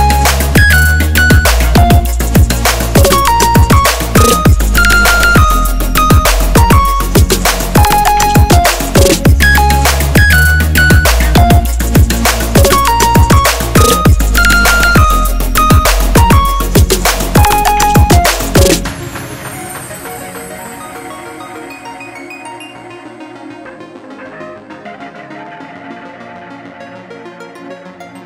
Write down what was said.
(no speech)